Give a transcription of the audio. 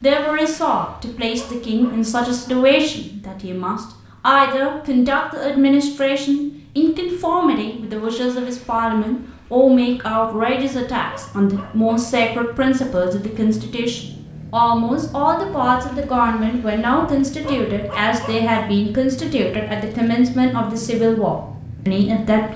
They were resolved to place the king in such a situation that he must either conduct the administration in conformity with the wishes of his Parliament, or make outrageous attacks on the most sacred principles of the constitution. Almost all the parts of the government were now constituted as they had been constituted at the commencement of the civil war. That